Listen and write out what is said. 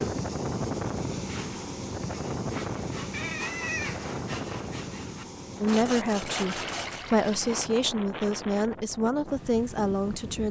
Never have to. My association with those men is one of the things I long to turn